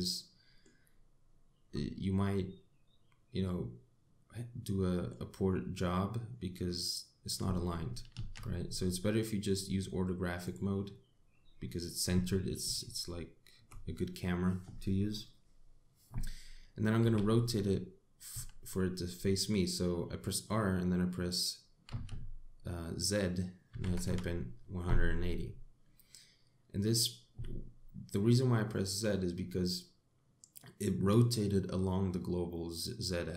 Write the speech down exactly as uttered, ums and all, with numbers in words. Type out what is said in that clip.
you might, you know, do a, a poor job because it's not aligned, right? So it's better if you just use orthographic mode because it's centered. It's it's like a good camera to use. And then I'm going to rotate it f for it to face me. So I press R and then I press uh, Z and I type in one hundred eighty. And this, the reason why I press Z is because it rotated along the global Z